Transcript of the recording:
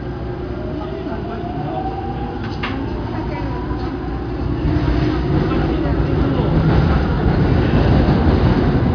(no speech)